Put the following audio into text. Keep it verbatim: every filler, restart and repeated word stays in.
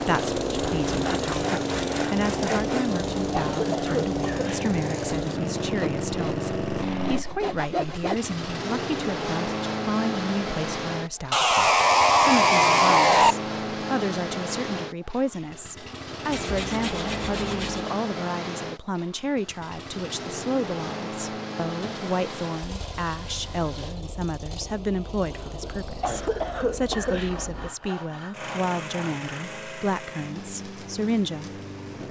That's pleased Mister Talbot, and as the Gardner merchant bowed and turned away, Mister Merrick said in his cheeriest tones, "He's quite right, my dears, and we're lucky to have found such a fine and new place for our establishment. Some of these are harmless, others are to a certain degree poisonous, as, for example, are the leaves of all the varieties of the plum and cherry tribe to which the sloe belongs, though whitethorn, ash, elder, and some others have been employed for this purpose, such as the leaves of the speedwell, wild germander, black currants, syringa,